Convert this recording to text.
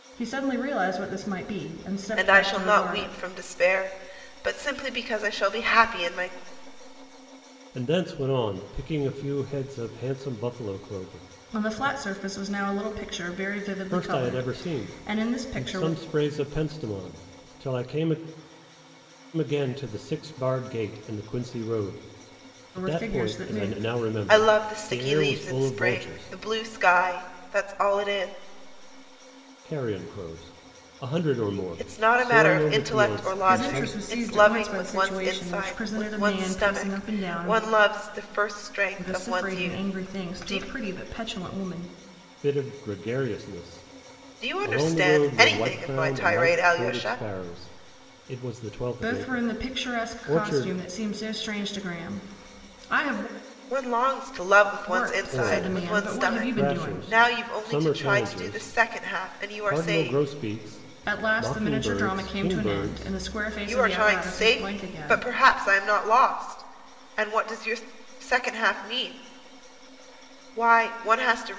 He suddenly realized what this might be, and stepped back. And I shall not weep from despair, but simply because I shall be happy in my... And Dents went on, picking a few heads of handsome buffalo clover. On the flat surface was now a little picture, very vividly colored. First I had ever seen. And in this picture some sprays of penstemon, till I came again to the 6-barred gate in the Quincy Road. There were figures that moved. I now remember. I love the sticky leaves in spring, the blue sky. That's all it is. Carrion crows. 100 or more. It's not a matter of intellect or logic. It's loving with one's inside, with one's stomach. One loves the first strength of one's youth. Angry things to a pretty but petulant woman. Bit of gregariousness. Do you understand anything of my tirade, Alyosha? It was the 12th of April. Both were in the picturesque costume that seemed so strange to Graham. One longs to love with one's inside, with one's stomach. Now you've only to try to do the second half, and you are saying... At last the miniature drama came to an end, and the square face of the apparatus was blank again. But perhaps I am not lost. And what does your second half mean? Why, one has to